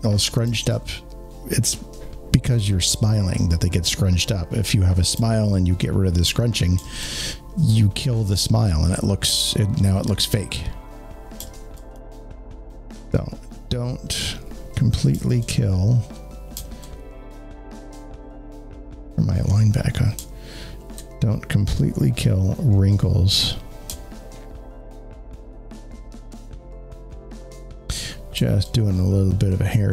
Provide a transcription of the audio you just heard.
all scrunched up. It's because you're smiling that they get scrunched up. If you have a smile and you get rid of the scrunching, you kill the smile and now it looks fake. So don't completely kill. Or my line back on. Don't completely kill wrinkles. Just doing a little bit of a hair